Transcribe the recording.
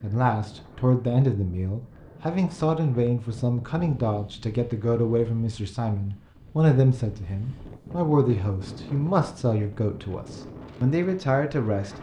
At last, toward the end of the meal, having sought in vain for some cunning dodge to get the goat away from Mr. Simon, one of them said to him, "My worthy host, you must sell your goat to us." When they retired to rest,